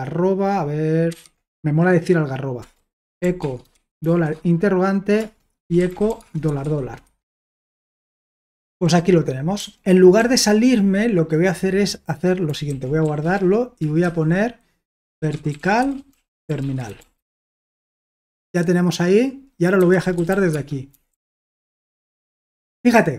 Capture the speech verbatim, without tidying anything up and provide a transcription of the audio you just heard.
arroba, a ver, me mola decir algarroba, eco dólar interrogante y eco dólar dólar. Pues aquí lo tenemos. En lugar de salirme, lo que voy a hacer es hacer lo siguiente. Voy a guardarlo y voy a poner vertical terminal. Ya tenemos ahí y ahora lo voy a ejecutar desde aquí. Fíjate,